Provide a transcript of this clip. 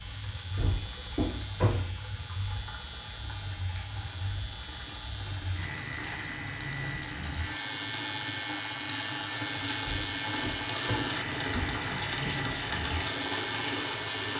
(no speech)